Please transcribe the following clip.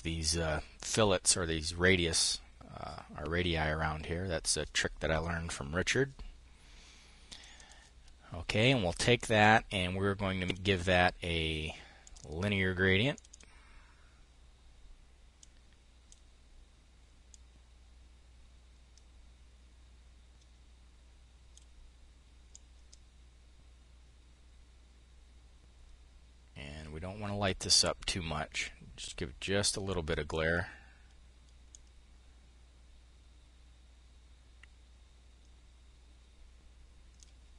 these fillets or these radii around here. That's a trick that I learned from Richard. Okay, and we'll take that and we're going to give that a linear gradient. And we don't want to light this up too much. Just give it just a little bit of glare.